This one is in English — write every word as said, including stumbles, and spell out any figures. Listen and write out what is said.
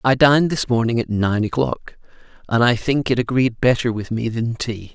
I dined this morning at nine o'clock, and I think it agreed better with me than tea.